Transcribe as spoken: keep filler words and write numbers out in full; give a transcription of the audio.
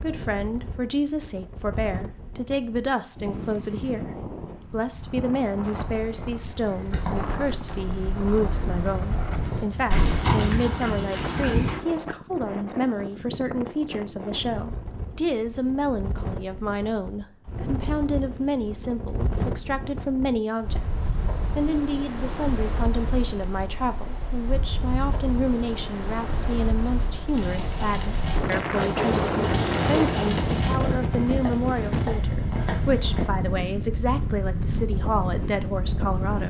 Good friend, for Jesus' sake forbear To dig the dust and close it here. Blest be the man who spares these stones, And cursed be he who moves my bones. In fact, in Midsummer Night's Dream he has called on his memory for certain features of the show. 'Tis a melancholy of mine own, compounded of many simples, extracted from many objects, and indeed the sundry contemplation of my travels, of which my often rumination wraps me in a most humorous sadness, carefully trumpeted. Then comes the tower of the new Memorial Theatre, which, by the way, is exactly like the City Hall at Dead Horse, Colorado.